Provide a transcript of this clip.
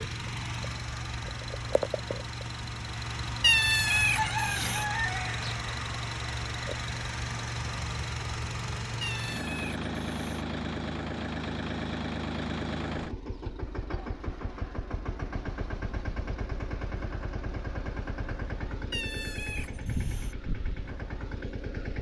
(no speech)